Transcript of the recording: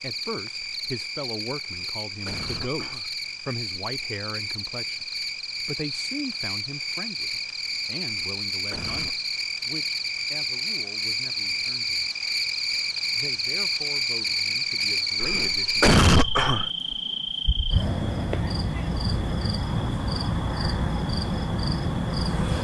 At first, his fellow workmen called him the Ghost, from his white hair and complexion, but they soon found him friendly and willing to let money, which, as a rule, was never returned to him. They therefore voted him to be a great addition to the